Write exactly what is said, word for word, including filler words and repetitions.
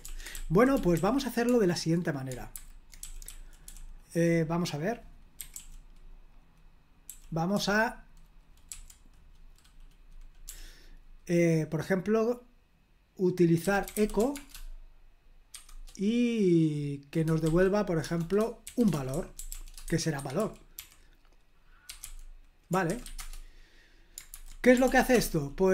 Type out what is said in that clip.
Bueno, pues vamos a hacerlo de la siguiente manera. Eh, vamos a ver. Vamos a... Eh, por ejemplo, utilizar echo y que nos devuelva, por ejemplo, un valor. ¿Qué será valor? Vale. ¿Qué es lo que hace esto? Pues